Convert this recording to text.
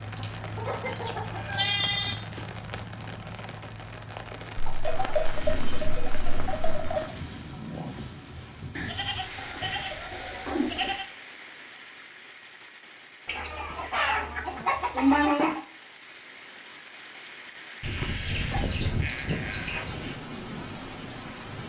(no speech)